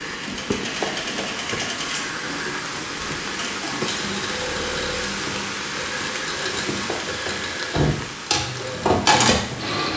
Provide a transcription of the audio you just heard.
(no speech)